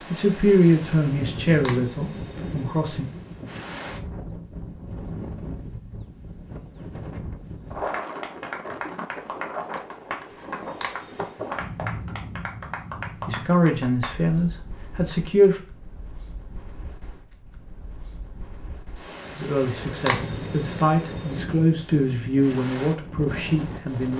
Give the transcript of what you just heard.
The superior tone his chair a little on crossing. His courage and his fairness had secured his early success. His sight disclosed to his view when a waterproof sheet had been